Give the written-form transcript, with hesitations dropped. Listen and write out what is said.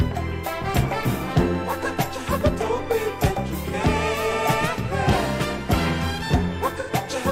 (no speech)